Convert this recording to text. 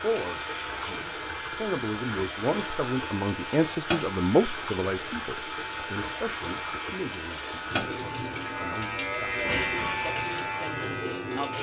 Cannibalism was long prevalent among the ancestors of the most civilized people, and especially the Canadian people.